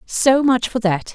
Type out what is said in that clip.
So much for that.